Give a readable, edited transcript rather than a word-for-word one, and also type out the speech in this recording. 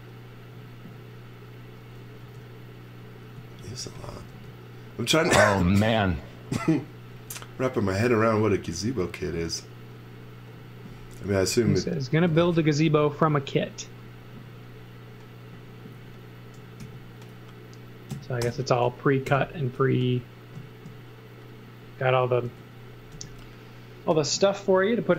It's a lot. I'm trying to... Oh, man. Wrapping my head around what a gazebo kit is. I mean, I assume it's going to build a gazebo from a kit. So I guess it's all pre-cut and got all the stuff for you to put